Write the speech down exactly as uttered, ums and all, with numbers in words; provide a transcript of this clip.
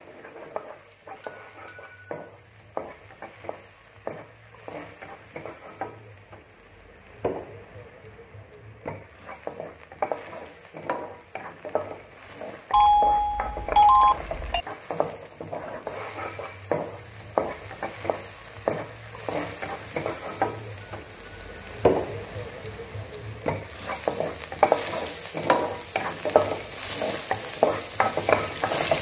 (no speech)